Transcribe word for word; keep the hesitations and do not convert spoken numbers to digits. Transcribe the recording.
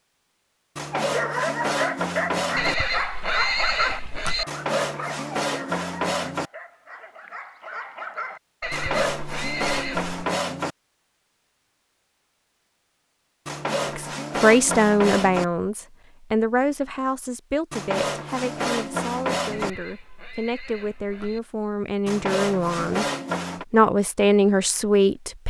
Freestone abounds, and the rows of houses built of it have a kind of solid grandeur connected with their uniform and enduring line. Notwithstanding her sweet,